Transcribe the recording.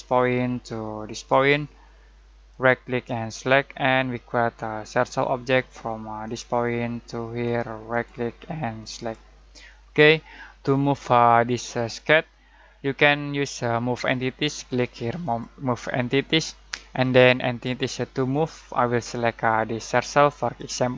point to this point, right click and select, and we create a circle object from this point to here, right click and select. Okay, to move this sketch, you can use move entities. Click here, move entities, and then entities to move. I will select this circle for example.